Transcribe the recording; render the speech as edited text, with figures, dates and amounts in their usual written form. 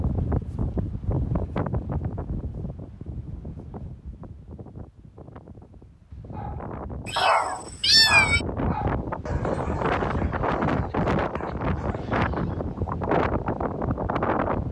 (no speech)